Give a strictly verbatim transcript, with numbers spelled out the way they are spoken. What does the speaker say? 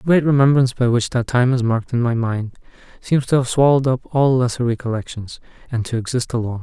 great remembrance by which that time is marked in my mind seems to have swallowed up all lesser recollections, and to exist alone.